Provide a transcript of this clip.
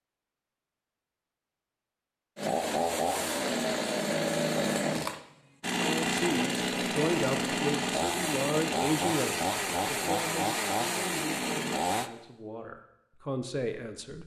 Joined up with large Asian lake. Of water. Conseil answered.